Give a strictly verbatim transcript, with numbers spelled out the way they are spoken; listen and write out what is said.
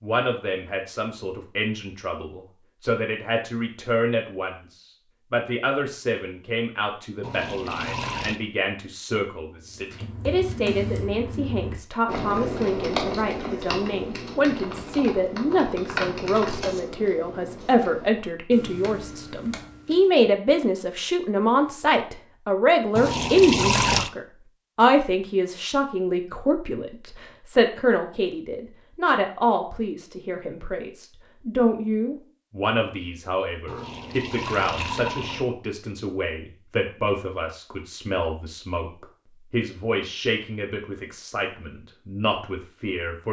One of them had some sort of engine trouble, so that it had to return at once, but the other seven came out to the battle line and began to circle the city. It is stated that Nancy Hanks taught Thomas Lincoln to write his own name. One can see that nothing so gross a material has ever entered into your system. He made a business of shooting 'em on sight, a reg'lar Injun stalker. "I think he is shockingly corpulent," said Colonel Katydid, not at all pleased to hear him praised. "Don't you?" One of these, however, hit the ground such a short distance away that both of us could smell the smoke, his voice shaking a bit with excitement, not with fear, for